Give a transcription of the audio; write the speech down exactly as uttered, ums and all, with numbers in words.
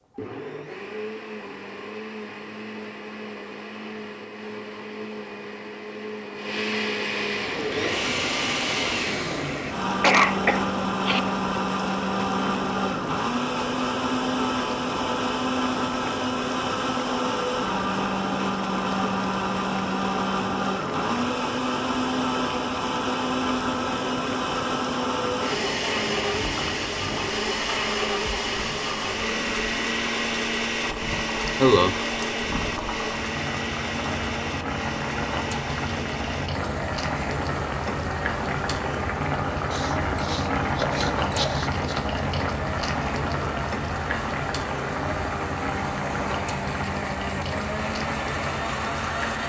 Hello.